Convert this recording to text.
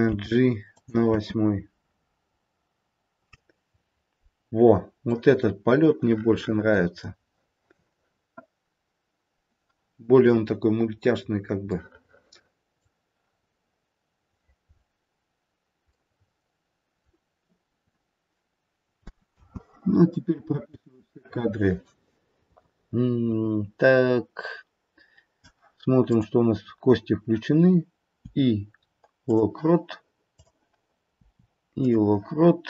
G на 8. Во, вот этот полет мне больше нравится. Более он такой мультяшный как бы. Ну, теперь прописываю все кадры. Так. Смотрим, что у нас кости включены. И локрот. И локрот.